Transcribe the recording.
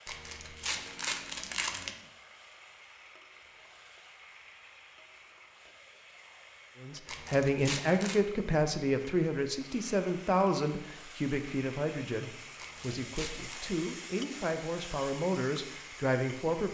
Having an aggregate capacity of 367,000 cubic feet of hydrogen, was equipped with two 85 horsepower motors driving 4